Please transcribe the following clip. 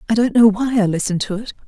I don't know why I listened to it.